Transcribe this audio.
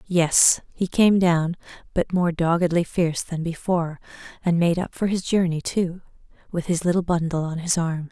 Yes, he came down, but more doggedly fierce than before, and made up for his journey too, with his little bundle on his arm.